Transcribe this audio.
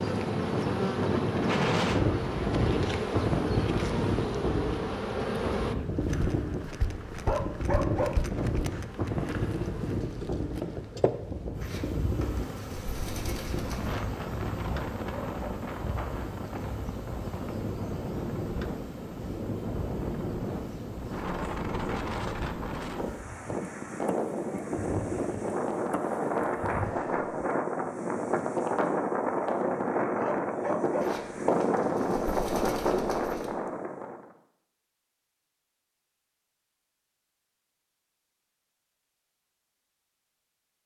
(no speech)